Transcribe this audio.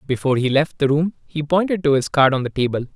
Before he left the room, he pointed to his card on the table.